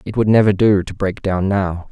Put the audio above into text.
It would never do to break down now.